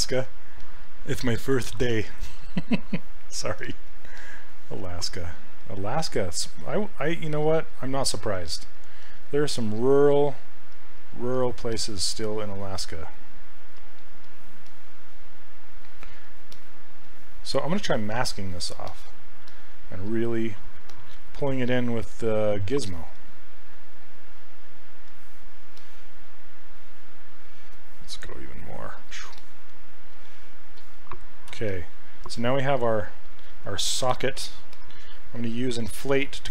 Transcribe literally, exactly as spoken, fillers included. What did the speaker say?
Alaska. It's my first day. Sorry. Alaska. Alaska. I, I, you know what? I'm not surprised. There are some rural, rural places still in Alaska. So I'm going to try masking this off and really pulling it in with the gizmo. Let's go even more. Okay, so now we have our our socket. I'm going to use inflate to